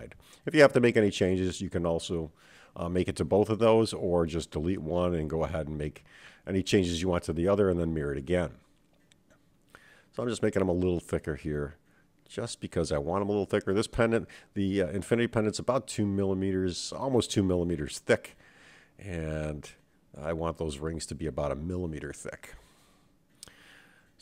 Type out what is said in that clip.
If you have to make any changes, you can also make it to both of those, or just delete one and go ahead and make any changes you want to the other and then mirror it again. So I'm just making them a little thicker here, just because I want them a little thicker. This pendant, the infinity pendant's about 2 millimeters, almost 2 millimeters thick, and I want those rings to be about 1 millimeter thick.